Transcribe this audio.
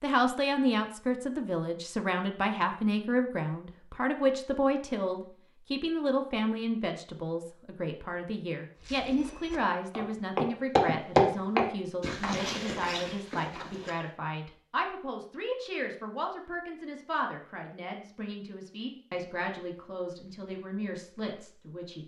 The house lay on the outskirts of the village, surrounded by half an acre of ground, part of which the boy tilled, keeping the little family in vegetables a great part of the year. Yet in his clear eyes there was nothing of regret at his own refusal to permit the desire of his life to be gratified. "I propose 3 cheers for Walter Perkins and his father," cried Ned, springing to his feet. His eyes gradually closed until they were mere slits through which he